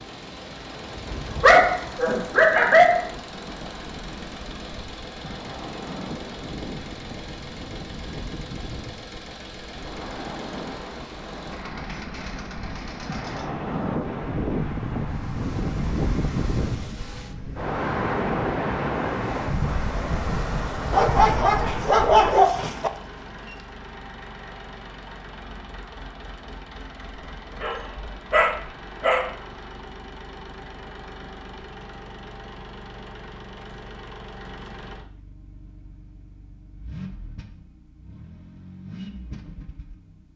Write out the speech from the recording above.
(no speech)